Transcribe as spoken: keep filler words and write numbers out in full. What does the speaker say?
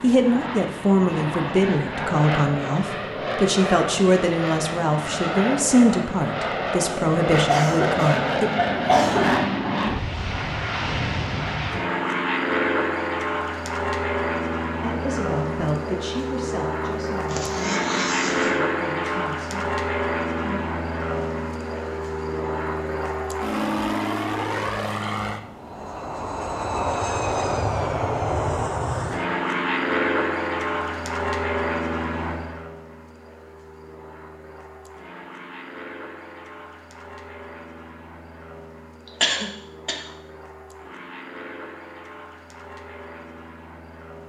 He had not yet formally forbidden her to call upon Ralph, but she felt sure that unless Ralph should very soon depart, this prohibition would come. It that she herself just lost.